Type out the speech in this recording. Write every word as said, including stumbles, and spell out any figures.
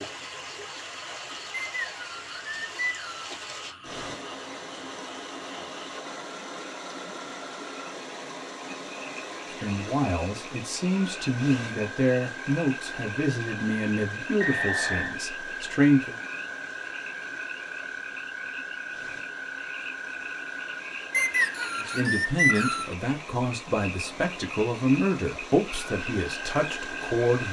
In whiles, it seems to me that their notes have visited me amid beautiful scenes, stranger. Independent of that caused by the spectacle of a murder, hopes that he has touched a chord